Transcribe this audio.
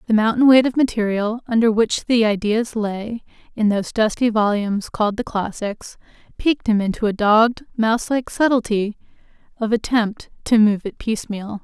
The mountain weight of material under which the ideas lay, in those dusty volumes called the classics, piqued him into a dogged, mouse-like subtlety of attempt to move it piecemeal.